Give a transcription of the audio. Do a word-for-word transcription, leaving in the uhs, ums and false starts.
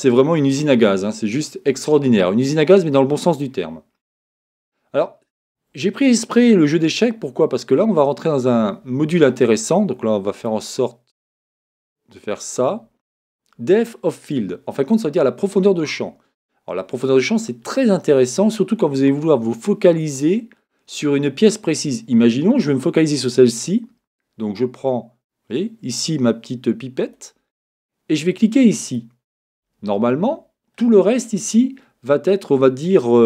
C'est vraiment une usine à gaz, hein, c'est juste extraordinaire. Une usine à gaz, mais dans le bon sens du terme. Alors, j'ai pris exprès le jeu d'échecs, pourquoi? Parce que là, on va rentrer dans un module intéressant. Donc là, on va faire en sorte de faire ça. Depth of field. En fin de compte, ça veut dire la profondeur de champ. Alors, la profondeur de champ, c'est très intéressant, surtout quand vous allez vouloir vous focaliser sur une pièce précise. Imaginons, je vais me focaliser sur celle-ci. Donc, je prends, vous voyez, ici, ma petite pipette. Et je vais cliquer ici. Normalement, tout le reste ici va être, on va dire,